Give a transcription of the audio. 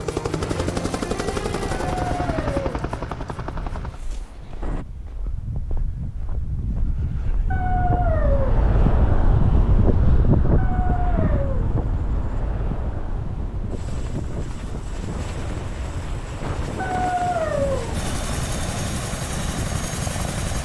(no speech)